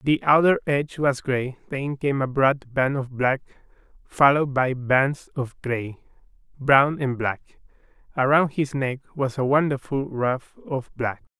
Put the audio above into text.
The outer edge was gray, then came a broad band of black, followed by bands of gray, brown and black. Around his neck was a wonderful ruff of black.